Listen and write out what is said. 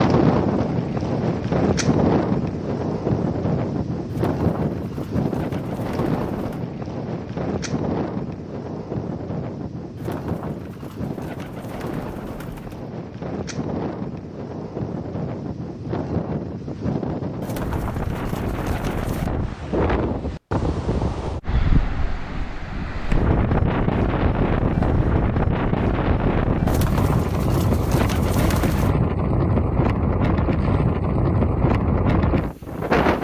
(no speech)